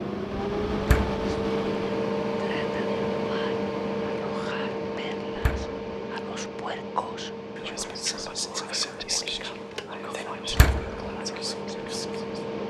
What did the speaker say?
Trata de robar, arrojar perlas a los puercos.